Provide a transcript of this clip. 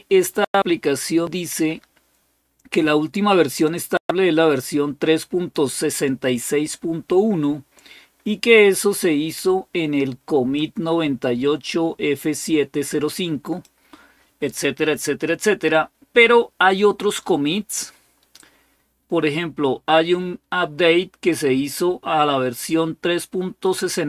esta aplicación dice que la última versión estable es la versión 3.66.1 y que eso se hizo en el commit 98F705, etcétera, etcétera, etcétera. Pero hay otros commits. Por ejemplo, hay un update que se hizo a la versión 3.69